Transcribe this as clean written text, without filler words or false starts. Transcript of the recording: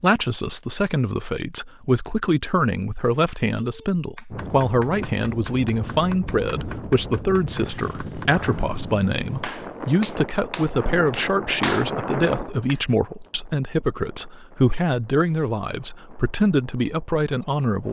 Lachesis, the second of the Fates, was quickly turning with her left hand a spindle, while her right hand was leading a fine thread which the third sister, Atropos by name, used to cut with a pair of sharp shears at the death of each mortal, and hypocrites who had, during their lives, pretended to be upright and honorable